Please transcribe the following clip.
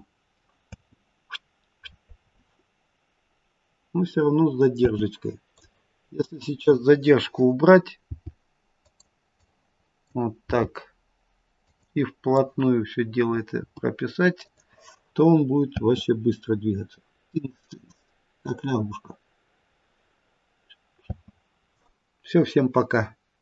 Но все равно с задержкой. Если сейчас задержку убрать, вот так, и вплотную все дело это прописать, то он будет вообще быстро двигаться. Как лягушка. Все, всем пока.